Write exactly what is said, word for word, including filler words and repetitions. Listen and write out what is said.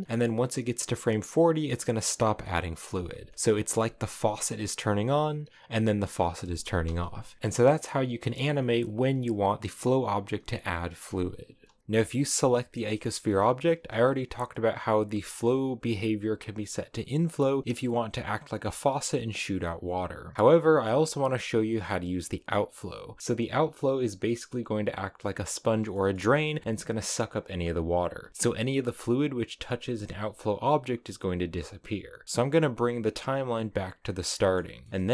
And then once it gets to frame forty, it's going to stop adding fluid. So it's like the faucet is turning on and then the faucet is turning off. And so that's how you can animate when you want the flow object to add fluid. Now if you select the icosphere object, I already talked about how the flow behavior can be set to inflow if you want to act like a faucet and shoot out water. However, I also want to show you how to use the outflow. So the outflow is basically going to act like a sponge or a drain, and it's going to suck up any of the water. So any of the fluid which touches an outflow object is going to disappear. So I'm going to bring the timeline back to the starting, and then